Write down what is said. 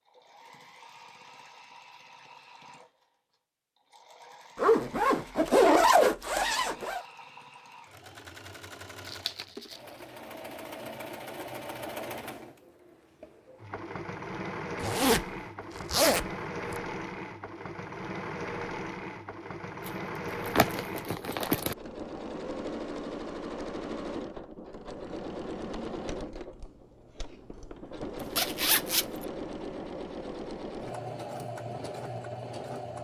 (no speech)